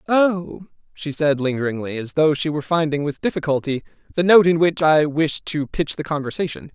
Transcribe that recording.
"Oh," she said lingeringly, as though she were finding with difficulty the note in which I wished to pitch the conversation.